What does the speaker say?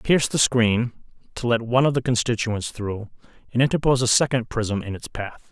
Pierce the screen to let one of the constituents through, and interpose a second prism in its path.